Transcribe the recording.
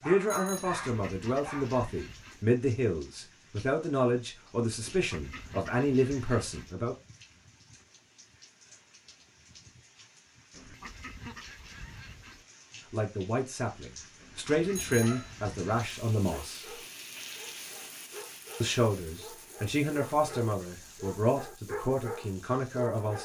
Deirdre and her foster mother dwelt in the bothy, mid the hills, without the knowledge or the suspicion of any living person about. Like the white sapling, straight and trim as the rash on the moss. The shoulders, and she and her foster mother were brought to the court of King Connachar of Ulster.